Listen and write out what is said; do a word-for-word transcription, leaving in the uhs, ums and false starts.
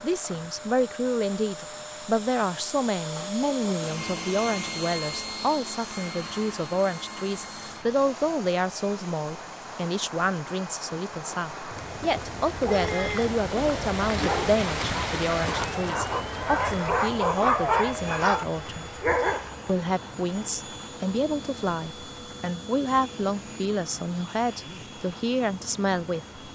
This seems very cruel indeed, but there are so many, many millions of the orange dwellers, all sucking the juice of orange trees, that although they are so small, and each one drinks so little sap, yet altogether they do a great amount of damage to the orange trees, often killing all the trees in a large orchard. We'll have wings, and be able to fly, and we'll have long feelers on your head to hear and to smell with.